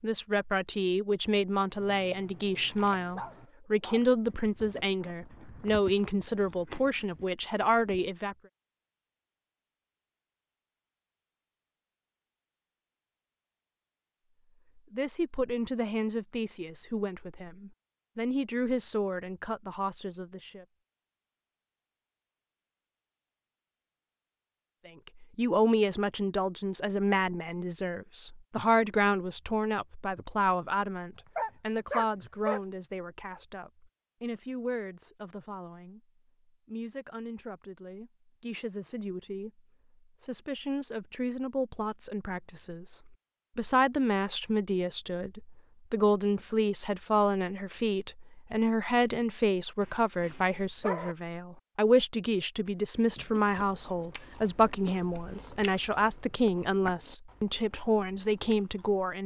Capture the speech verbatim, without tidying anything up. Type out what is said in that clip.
This repartee, which made Montalais and De Guiche smile, rekindled the prince's anger, no inconsiderable portion of which had already evaporated. This he put into the hands of Theseus, who went with him. Then he drew his sword and cut the hawsers of the ship. Think, you owe me as much indulgence as a madman deserves. The hard ground was torn up by the plough of adamant, and the clods groaned as they were cast up. In a few words of the following: music uninterruptedly, Guiche's assiduity, suspicions of treasonable plots and practices. Beside the mast Medea stood. The golden fleece had fallen at her feet, and her head and face were covered by her silver veil. I wish De Guiche to be dismissed from my household, as Buckingham was, and I shall ask the king unless, in tipped horns, they came to gore and